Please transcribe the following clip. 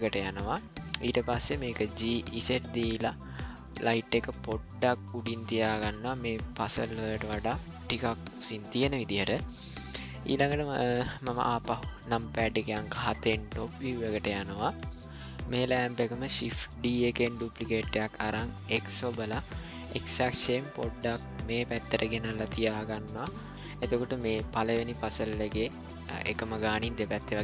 එකට යනවා. ඊට පස්සේ මේක GZ දීලා ලයිට් එක පොඩ්ඩක් උඩින් තියාගන්නවා මේ පසල් වලට වඩා ටිකක් සින් තියෙන විදිහට. ඊළඟට මම ආපහු නම්පෑඩ් එකේ අංක 7න් top view එකට යනවා. මේ ලෑම්ප් එකම shift D එකෙන් duplicate එකක් අරන් X ඔබලා X අක්ෂයෙන් පොඩ්ඩක් මේ පැත්තට ගෙනල්ලා තියාගන්නවා. එතකොට මේ පළවෙනි පසල් එකේ එකම ගානින් දෙපැත්තේ